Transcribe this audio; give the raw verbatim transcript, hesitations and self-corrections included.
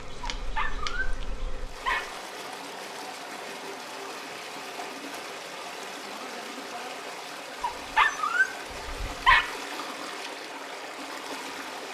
(no speech)